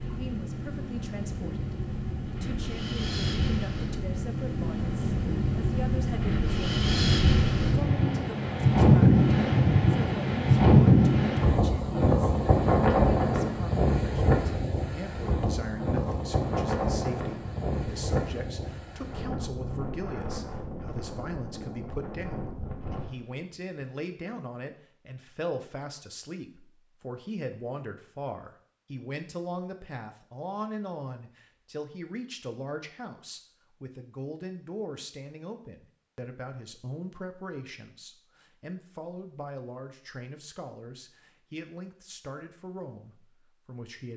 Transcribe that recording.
Queen was perfectly transported. The two champions were reconducted to their separate lodges, as the others had been before, forming to the master's craft, several new turned champions, and the others upon refreshment. The emperor, desiring nothing so much as the safety of his subjects, took counsel with Virgilius how this violence could be put down, and he went in and laid down on it and fell fast asleep, for he had wandered far. He went along the path on and on till he reached a large house with a golden door standing open, set about his own preparations, and followed by a large train of scholars, he at length started for Rome, from which he had